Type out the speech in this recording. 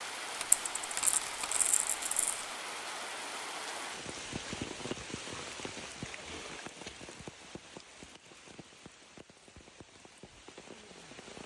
(no speech)